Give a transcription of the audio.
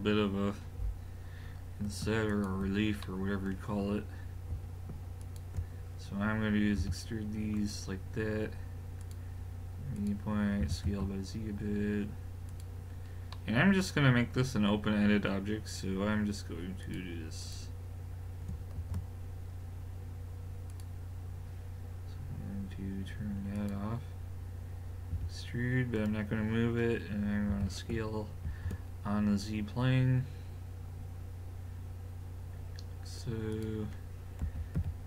bit of a insider or relief or whatever you call it. So what I'm going to do is extrude these like that. Median point, scale by Z a bit. And I'm just going to make this an open-ended object, so I'm just going to do this. So I'm going to turn that off. Extrude, but I'm not going to move it, and I'm going to scale on the Z plane. So